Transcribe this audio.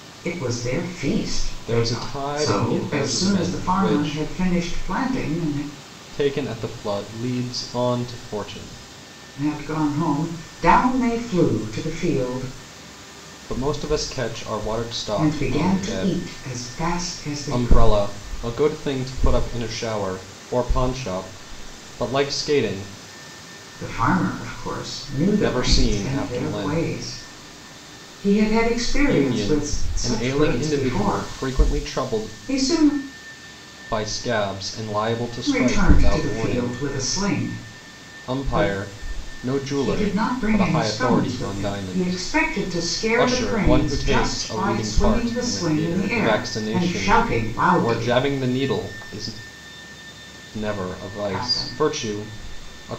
It was their feast. There was a tide of as soon as the farmer had finished planting and had taken at the flood leads on to fortune. Had gone home, down they flew to the field. But most of us catch our watered stock and began to eat as fast as they umbrella, a good thing to put up in a shower or pawn shop, but like skating, the farmer, of course, knew never seen after ways. He had had experience with such an alien individual frequently troubled he soon by scabs and liable to strike without warning. With a sling. Umpire, no jeweler, but a high authority on diamonds. He expected to scare Usher, the one who takes a leading part in the theater. Vaccination or jabbing the needle is never a vice. Virtue, a